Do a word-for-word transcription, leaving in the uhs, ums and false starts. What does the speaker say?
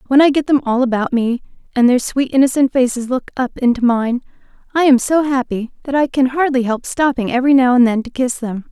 When I get them all about me, and their sweet innocent faces look up into mine, I am so happy that I can hardly help stopping every now and then to kiss them.